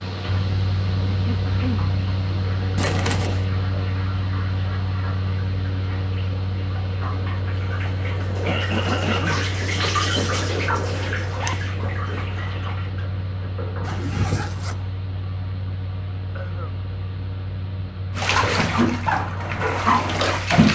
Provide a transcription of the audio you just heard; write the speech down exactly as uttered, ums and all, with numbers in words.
(no speech)